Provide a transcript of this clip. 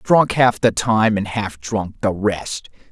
Drunk half the time and half drunk the rest.